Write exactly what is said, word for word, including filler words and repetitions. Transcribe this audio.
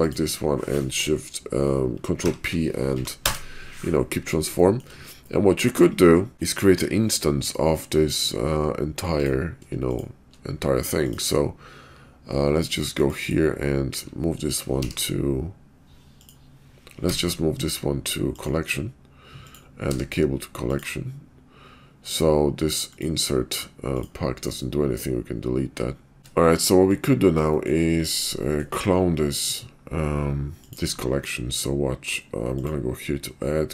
like this one and shift um, control P and, you know, keep transform. And what you could do is create an instance of this uh, entire, you know, entire thing. So uh, let's just go here and move this one to, let's just move this one to collection and the cable to collection. So this insert uh, pack doesn't do anything, we can delete that. All right, so what we could do now is uh, clone this um, this collection. So watch, uh, I'm gonna go here to add